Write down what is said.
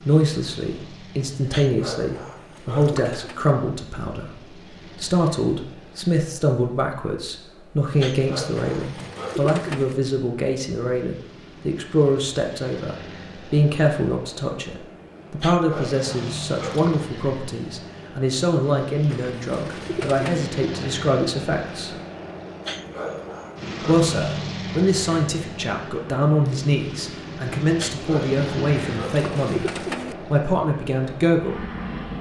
Noiselessly, instantaneously, the whole desk crumbled to powder. Startled, Smith stumbled backwards, knocking against the railing. For lack of a visible gate in the railing, the explorers stepped over, being careful not to touch it. The powder possesses such wonderful properties and is so unlike any known drug that I hesitate to describe its effects. Well, sir, when this scientific chap got down on his knees and commenced to pour the earth away from the fake money, my partner began to gurgle.